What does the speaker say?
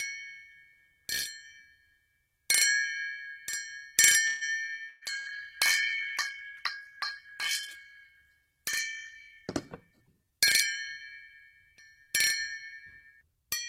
(no speech)